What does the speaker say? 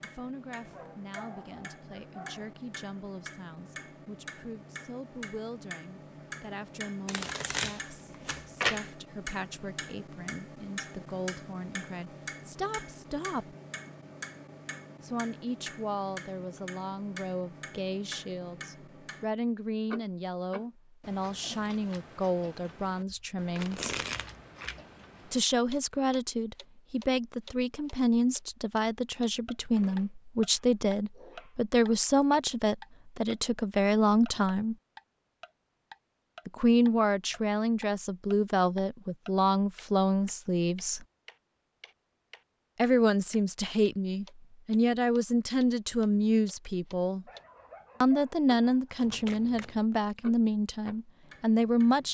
The phonograph now began to play a jerky jumble of sounds which proved so bewildering that after a moment Scraps stuffed her patchwork apron into the gold horn and cried, "Stop! Stop!" So on each wall there was a long row of gay shields, red and green and yellow, and all shining with gold or bronze trimmings. To show his gratitude he begged the 3 companions to divide the treasure between them, which they did, but there was so much of it that it took a very long time. The Queen wore a trailing dress of blue velvet with long flowing sleeves. "Everyone seems to hate me, and yet I was intended to amuse people." Found that the nun and the countryman had come back in the meantime, and they were much